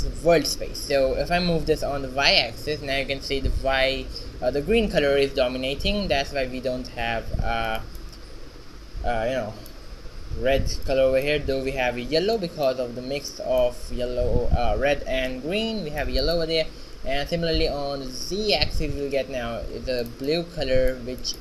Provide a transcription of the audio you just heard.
world space. So if I move this on the y-axis, now you can see the green color is dominating. That's why we don't have red color over here, though we have a yellow because of the mix of yellow, red and green. We have yellow over there. And similarly on the z-axis we'll get now the blue color, which